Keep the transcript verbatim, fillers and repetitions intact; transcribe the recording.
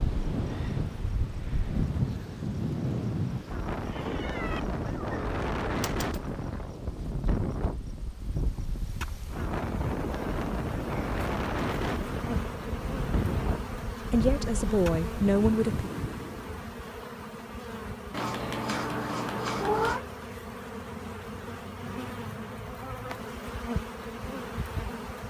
And yet, as a boy, no one would have...